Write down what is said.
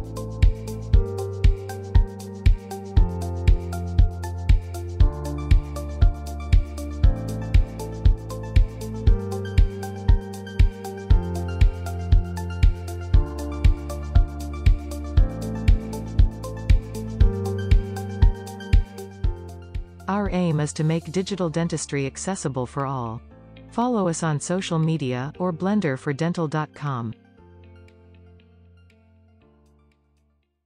Our aim is to make digital dentistry accessible for all. Follow us on social media or blenderfordental.com.